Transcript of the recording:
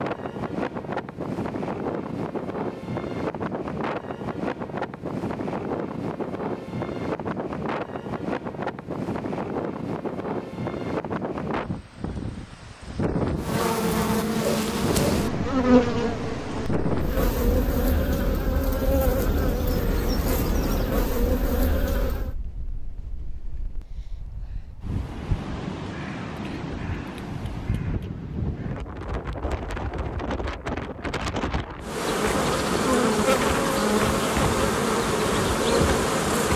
(no speech)